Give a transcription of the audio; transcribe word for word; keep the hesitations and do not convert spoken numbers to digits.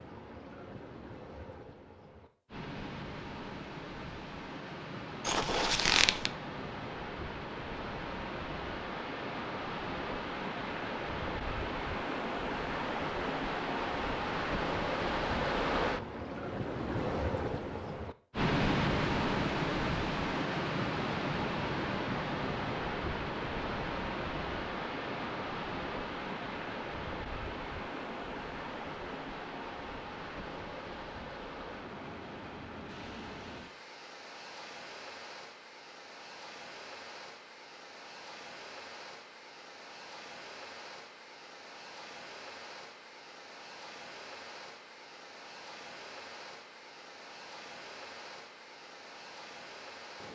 (no speech)